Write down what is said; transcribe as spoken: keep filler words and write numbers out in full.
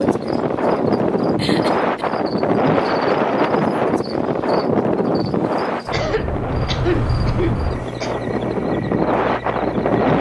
(no speech)